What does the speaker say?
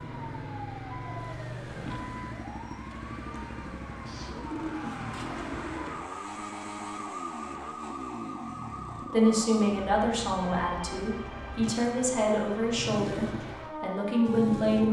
Then, assuming another solemn attitude, he turned his head over his shoulder, and looking Gwynplaine